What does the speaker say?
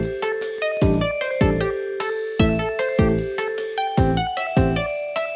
(no speech)